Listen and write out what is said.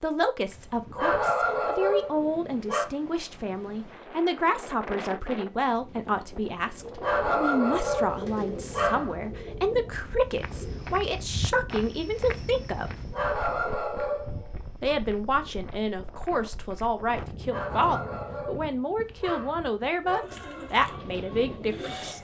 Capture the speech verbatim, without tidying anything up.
The locusts, of course, a very old and distinguished family, and the grasshoppers are pretty well and ought to be asked, but we must draw a line somewhere. And the crickets, why, it's shocking even to think of." They had been watching, and of course 'twas all right to kill Father, but when Mort killed one o' their bucks, that made a big difference.